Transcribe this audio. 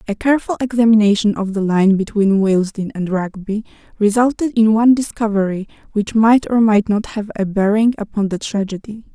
A careful examination of the line between Willesden and Rugby resulted in one discovery which might or might not have a bearing upon the tragedy.